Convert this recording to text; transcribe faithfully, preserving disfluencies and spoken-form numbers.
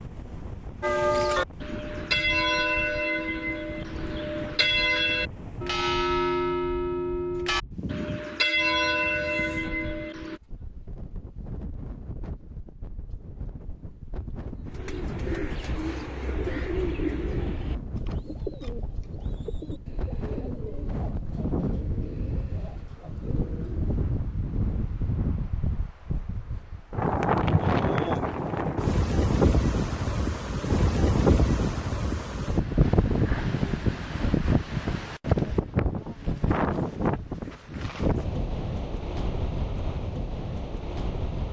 (no speech)